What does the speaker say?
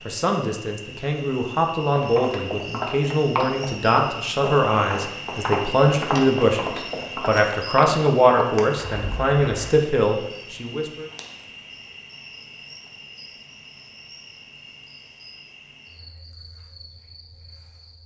For some distance the kangaroo hopped along boldly, with an occasional warning to Dot to shut her eyes as they plunged through the bushes, but after crossing a watercourse and climbing a stiff hill, she whispered,